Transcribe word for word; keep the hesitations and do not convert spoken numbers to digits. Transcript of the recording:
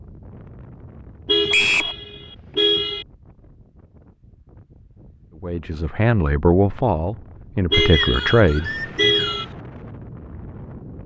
The wages of hand labor will fall, in a particular trade,